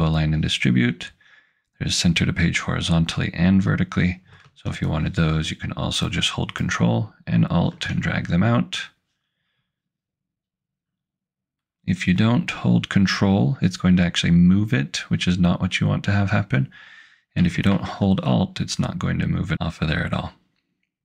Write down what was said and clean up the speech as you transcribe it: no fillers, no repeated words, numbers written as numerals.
align and distribute. There's center to page horizontally and vertically. So if you wanted those, you can also just hold Control and Alt and drag them out. If you don't hold Control, it's going to actually move it, which is not what you want to have happen. And if you don't hold Alt, it's not going to move it off of there at all.